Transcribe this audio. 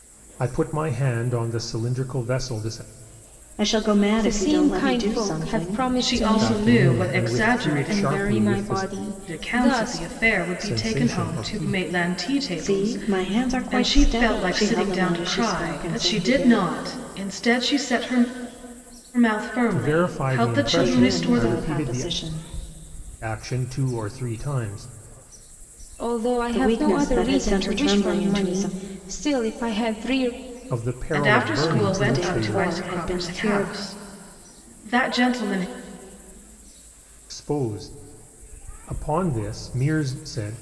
I put my hand on the cylindrical vessel. I shall go mad if you don't let me do something. Have promised she also knew what exaggerated and bury my body. The accounts of the affair would be taken home to Maitland tea tables. See, my hands are quite and she felt like sitting down to cry, but she did not. Instead, she set her mouth firmly, helped the children restore the position. Action 2 or 3 times. Although I have no other reason to wish for money, still, if I have of the peril and after school went out to Isaac Cropper's house. That gentleman exposed. Upon this, Mears said,